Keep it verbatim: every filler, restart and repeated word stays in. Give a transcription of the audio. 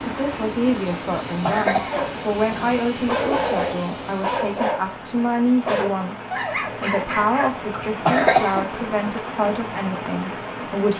This was easier thought than done, for when I opened the courtyard door, I was taken up to my knees at once, and the power of the drifting cloud prevented sight of anything, and would